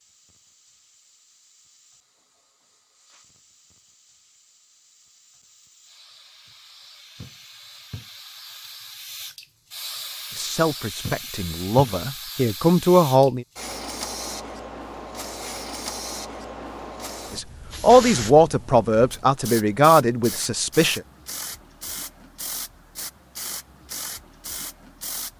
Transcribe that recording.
Self-respecting lover. Here, come to a halt. All these water proverbs are to be regarded with suspicion.